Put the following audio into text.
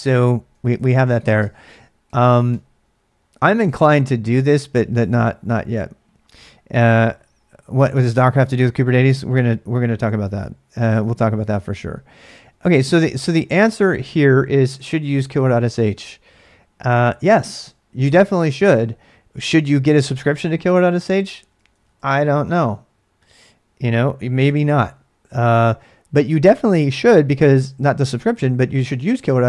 So we have that there. I'm inclined to do this, but not yet. What does Docker have to do with Kubernetes? We're gonna talk about that. We'll talk about that for sure. Okay, so the answer here is, should you use Killer.sh? Yes, you definitely should. Should you get a subscription to Killer.sh? I don't know. You know, maybe not. But you definitely should, because not the subscription, but you should use Killer.sh